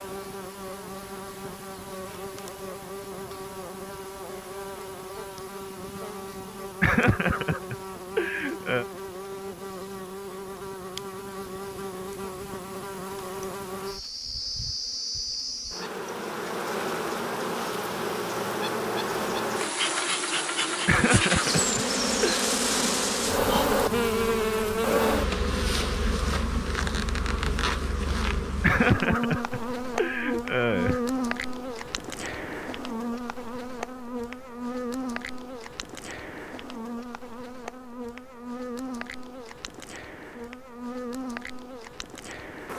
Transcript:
(no speech)